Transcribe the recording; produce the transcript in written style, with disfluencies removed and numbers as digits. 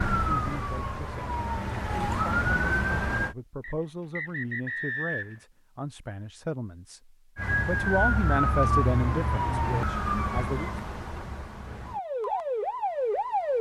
with proposals of remunerative raids on Spanish settlements. But to all he manifested an indifference which, as the weeks